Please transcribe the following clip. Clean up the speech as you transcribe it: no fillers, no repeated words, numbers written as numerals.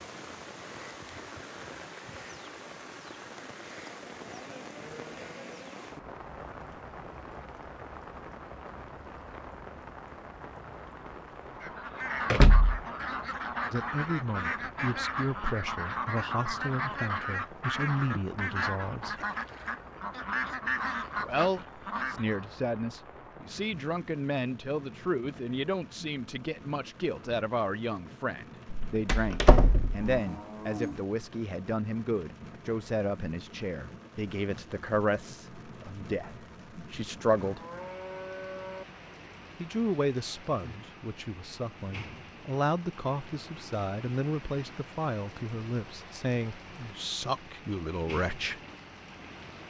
At every moment, the obscure pressure of a hostile encounter which immediately dissolves. Well, sneered Sadness, you see drunken men tell the truth, and you don't seem to get much guilt out of our young friend. They drank, and then, as if the whiskey had done him good, Joe sat up in his chair. They gave it the caress of death. She struggled. He drew away the sponge, which she was suckling, allowed the cough to subside, and then replaced the phial to her lips, saying, "Suck, you little wretch."